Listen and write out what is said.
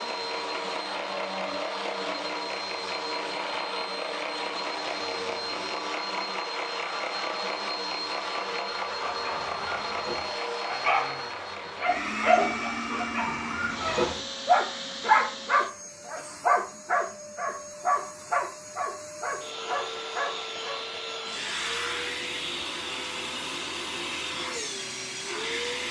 (no speech)